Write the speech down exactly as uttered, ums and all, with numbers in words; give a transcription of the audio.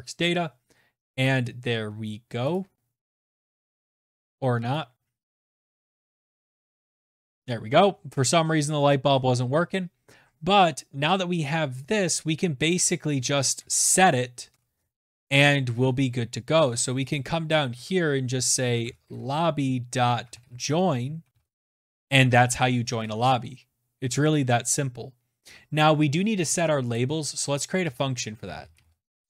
data. And there we go. Or not. There we go. For some reason, the light bulb wasn't working. But now that we have this, we can basically just set it and we'll be good to go. So we can come down here and just say lobby.join. And that's how you join a lobby. It's really that simple. Now we do need to set our labels. So let's create a function for that.